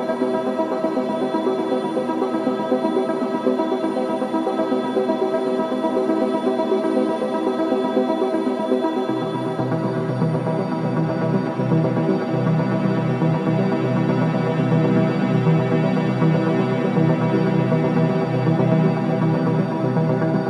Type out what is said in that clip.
(no speech)